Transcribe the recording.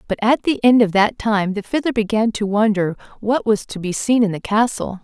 But at the end of that time the fiddler began to wonder what was to be seen in the castle.